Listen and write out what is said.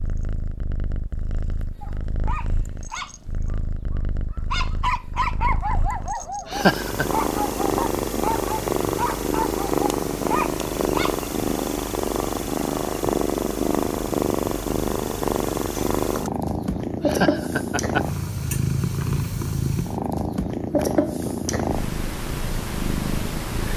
(no speech)